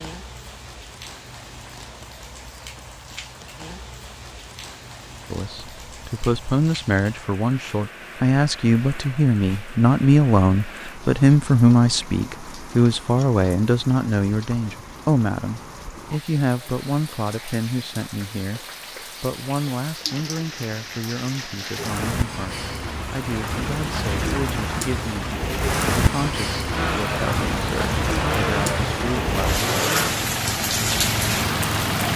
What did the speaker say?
To postpone this marriage for one short... I ask you but to hear me, not me alone, but him for whom I speak, who is far away and does not know your danger. Oh, madam, if you have but one thought of him who sent me here, but one last lingering care for your own peace of mind and heart, I do, for God's sake, urge you to give me the conscience of what thou hast observed, whether I pursue it well.